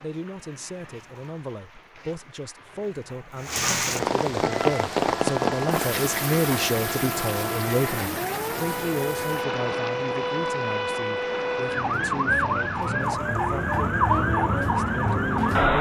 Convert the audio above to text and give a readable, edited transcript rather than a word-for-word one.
They do not insert it in an envelope, but just fold it up and fasten it with a little thumb, so that the letter is nearly sure to be torn in the opening. Greatly also did I value the greeting I received, with my 2 fellow prisoners from